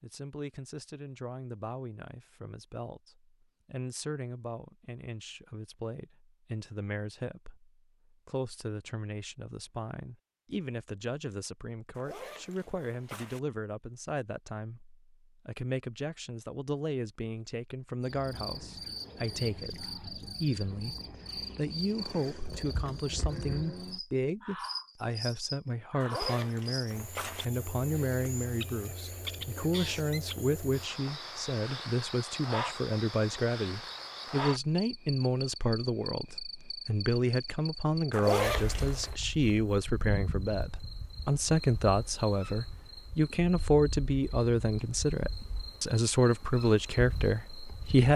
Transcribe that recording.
It simply consisted in drawing the Bowie knife from his belt and inserting about an inch of its blade into the mare's hip, close to the termination of the spine, even if the judge of the Supreme Court should require him to be delivered up inside that time. I can make objections that will delay his being taken from the guardhouse. I take it, evenly, that you hope to accomplish something big? I have set my heart upon your marrying, and upon your marrying Mary Bruce. The cool assurance with which she said this was too much for Enderby's gravity. It was night in Mona's part of the world, and Billy had come upon the girl just as she was preparing for bed. On second thoughts, however, you can't afford to be other than considerate. As a sort of privileged character, he had